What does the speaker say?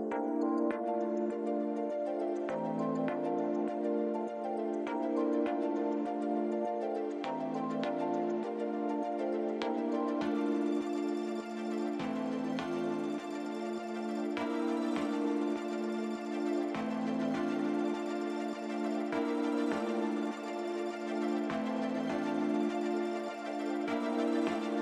(no speech)